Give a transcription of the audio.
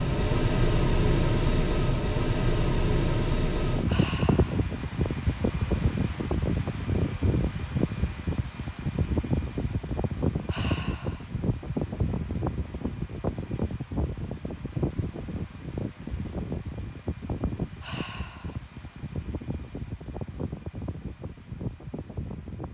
(no speech)